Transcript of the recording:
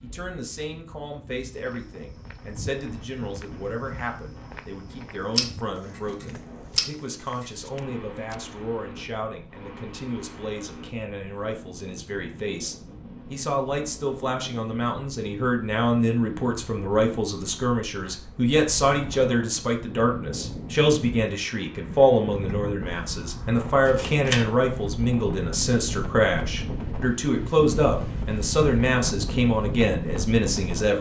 He turned the same calm face to everything, and said to the generals that whatever happened, they would keep their own front unbroken. Dick was conscious only of a vast roar and shouting, and the continuous blaze of cannon and rifles in his very face. He saw lights still flashing on the mountains, and he heard now and then reports from the rifles of the skirmishers, who yet sought each other despite the darkness. Shells began to shriek and fall among the Northern masses, and the fire of cannon and rifles mingled in a sinister crash. After it closed up, and the Southern masses came on again as menacing as ever.